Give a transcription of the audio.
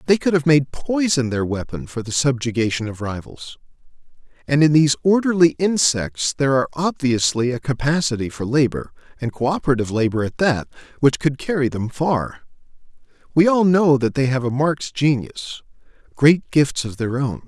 They could have made poison their weapon for the subjugation of rivals. And in these orderly insects, there are obviously a capacity for labor, and cooperative labor at that, which could carry them far. We all know that they have a Marx genius, great gifts of their own.